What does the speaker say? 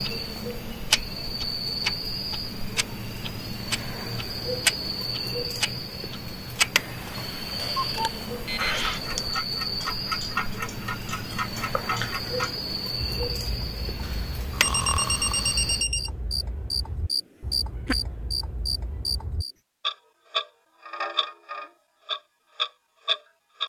(no speech)